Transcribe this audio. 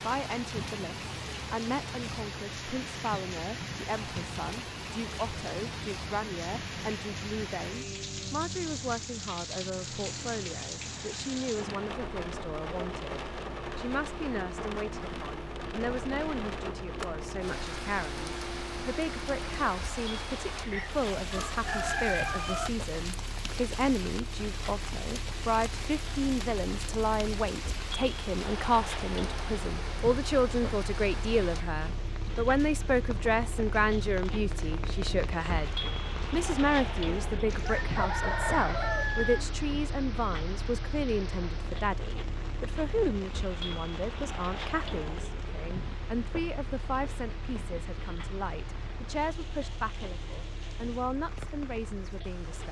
I entered the lists and met and conquered Prince Faramir, the Emperor's son, Duke Otto, Duke Ranier, and Duke Louvain. Marjorie was working hard over a portfolio, which she knew was one of the things Dora wanted. She must be nursed and waited upon, and there was no one whose duty it was so much as Karen. The big brick house seemed particularly full of this happy spirit of the season. His enemy, Duke Otto, bribed 15 villains to lie in wait, take him and cast him into prison. All the children thought a great deal of her, but when they spoke of dress and grandeur and beauty, she shook her head. Mrs. Merrithew's, the big brick house itself, with its trees and vines, was clearly intended for Daddy, but for whom, the children wondered, was Aunt Kathy's thing, and 3 of the 5-cent pieces had come to light. The chairs were pushed back a little, and while nuts and raisins were being discussed,